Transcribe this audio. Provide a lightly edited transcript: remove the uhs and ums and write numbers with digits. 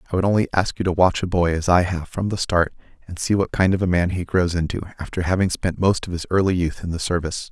I would only ask you to watch a boy as I have from the start and see what kind of a man he grows into after having spent most of his early youth in the service.